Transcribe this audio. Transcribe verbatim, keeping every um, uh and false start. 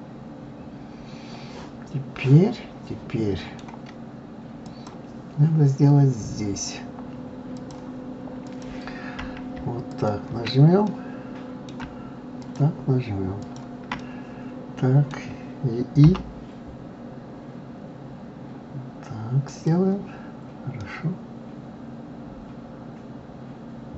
Теперь, теперь надо сделать здесь. Вот так нажмем. Так нажмем. Так. И, и. Так сделаем. Хорошо.